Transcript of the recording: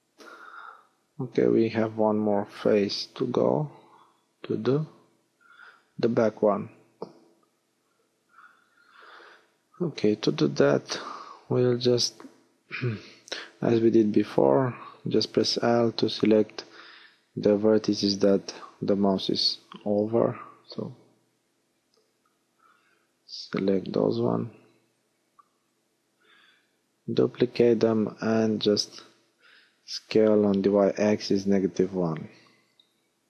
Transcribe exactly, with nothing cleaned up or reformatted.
Okay, we have one more face to go to do, the back one. Okay, to do that, we'll just, as we did before, just press L to select the vertices that the mouse is over. So select those one, duplicate them, and just scale on the y-axis negative one.